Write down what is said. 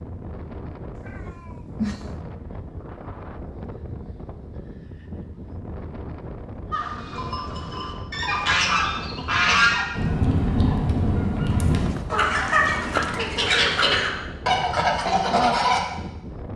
(no speech)